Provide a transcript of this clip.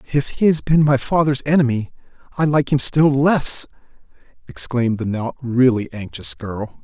"If he has been my father's enemy, I like him still less," exclaimed the now really anxious girl.